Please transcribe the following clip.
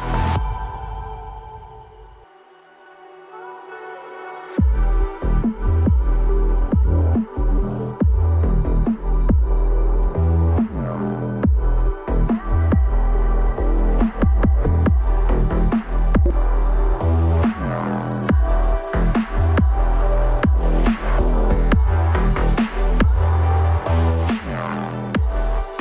(no speech)